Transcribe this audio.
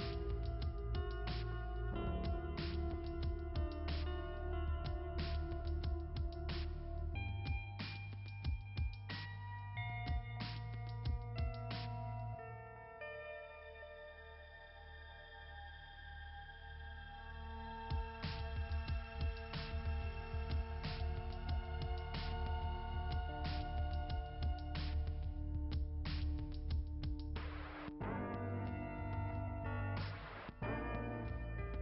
(no speech)